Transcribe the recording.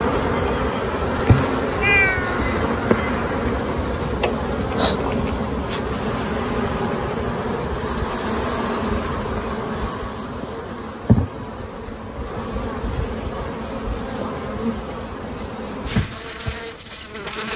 (no speech)